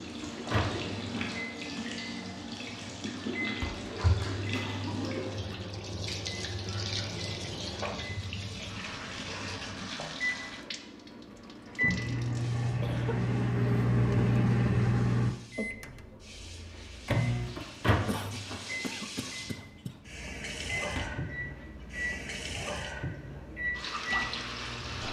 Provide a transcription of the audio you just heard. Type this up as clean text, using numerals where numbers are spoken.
(no speech)